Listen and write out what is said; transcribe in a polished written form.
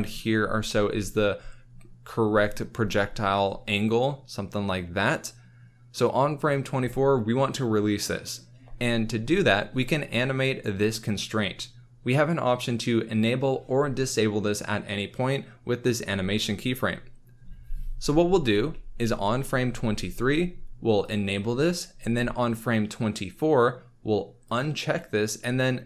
here or so is the correct projectile angle, something like that. So on frame 24, we want to release this. And to do that, we can animate this constraint. We have an option to enable or disable this at any point with this animation keyframe. So what we'll do is on frame 23, we'll enable this, and then on frame 24, we'll uncheck this and then